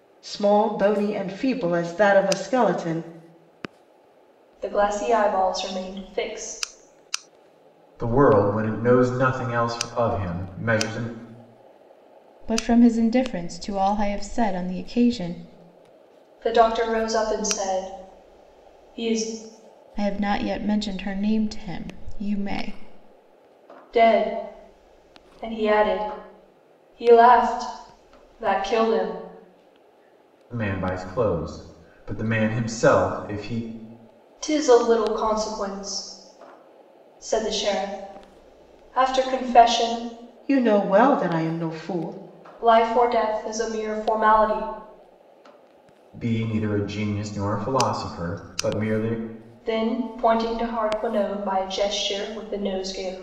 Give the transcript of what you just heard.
small, bony, and feeble as that of a skeleton. The glassy eyeballs remained fixed. The world, when it knows nothing else of him, measures him. But from his indifference to all I have said on the occasion, the doctor rose up and said, "He is..." I have not yet mentioned her name to him. You may. "Dead." And he added, "He laughed. That killed him." The man buys clothes, but the man himself, if he... "'Tis of little consequence," said the sheriff. "After confession..." "You know well that I am no fool." "Life or death is a mere formality." "Be neither a genius nor a philosopher, but merely..." Then, pointing to Hardquanonne by a gesture with the nosegay of